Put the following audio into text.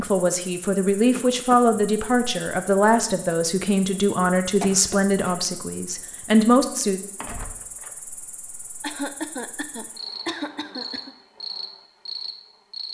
Thankful was he for the relief which followed the departure of the last of those who came to do honor to these splendid obsequies, and most